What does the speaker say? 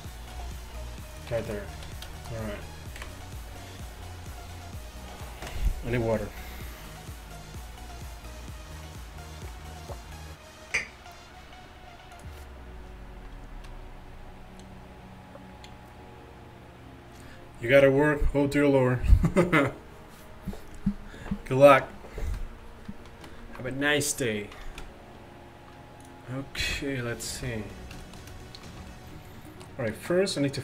Right there. Alright. I need water. You gotta work, oh dear Lord. Good luck. Have a nice day. Okay, let's see. Alright, first I need to